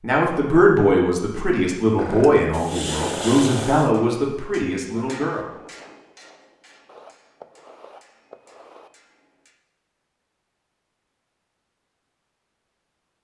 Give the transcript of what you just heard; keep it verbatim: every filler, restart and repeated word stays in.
Now if the bird boy was the prettiest little boy in all the world, Rosabella was the prettiest little girl.